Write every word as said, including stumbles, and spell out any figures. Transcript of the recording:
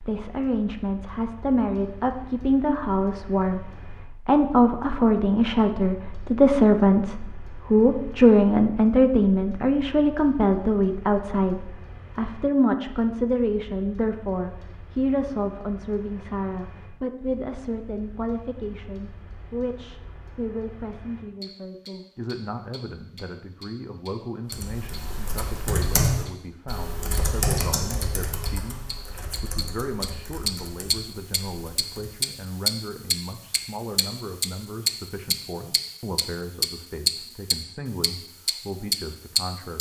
This arrangement has the merit of keeping the house warm and of affording a shelter to the servants who, during an entertainment, are usually compelled to wait outside. After much consideration, therefore, he resolved on serving Sarah, but with a certain qualification which we will presently refer to. Is it not evident that a degree of local information and preparatory labor would be found in the several volumes of their proceedings, which would very much shorten the labors of the general legislature and render a much smaller number of members sufficient for it? Affairs of the states, taken singly, will be just the contrary.